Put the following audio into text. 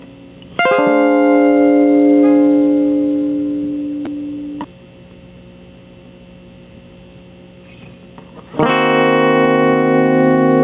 (no speech)